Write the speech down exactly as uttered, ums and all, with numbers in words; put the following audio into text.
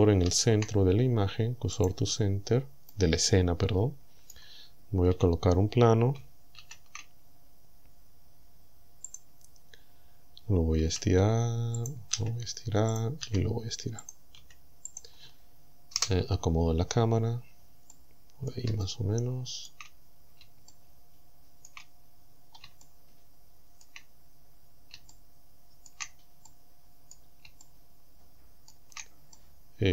Ahora en el centro de la imagen, cursor to center, de la escena, perdón, voy a colocar un plano, lo voy a estirar, lo voy a estirar y lo voy a estirar. Eh, acomodo la cámara, por ahí más o menos.